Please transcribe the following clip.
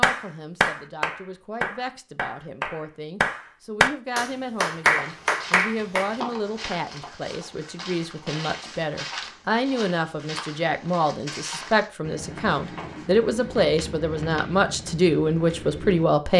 Him said the doctor was quite vexed about him, poor thing, so we have got him at home again, and we have bought him a little patent place, which agrees with him much better. I knew enough of Mr. Jack Maldon to suspect from this account that it was a place where there was not much to do and which was pretty well paid.